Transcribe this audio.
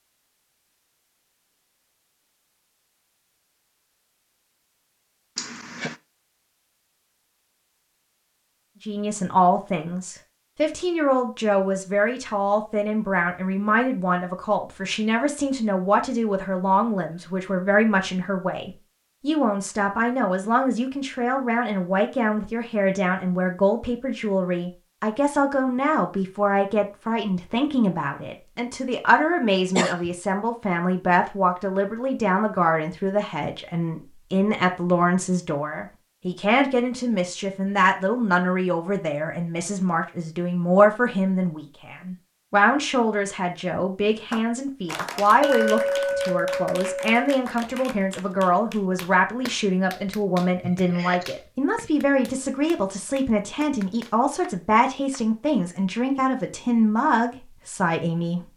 Genius in all things. 15-year-old Jo was very tall, thin, and brown, and reminded one of a colt, for she never seemed to know what to do with her long limbs, which were very much in her way. "You won't stop, I know, as long as you can trail round in a white gown with your hair down and wear gold-paper jewelry. I guess I'll go now before I get frightened thinking about it." And to the utter amazement of the assembled family, Beth walked deliberately down the garden through the hedge and in at the Lawrences' door. "He can't get into mischief in that little nunnery over there, and Mrs. March is doing more for him than we can." Round shoulders had Jo, big hands and feet, a fly-away look to her clothes, and the uncomfortable appearance of a girl who was rapidly shooting up into a woman and didn't like it. "It must be very disagreeable to sleep in a tent and eat all sorts of bad-tasting things and drink out of a tin mug," sighed Amy.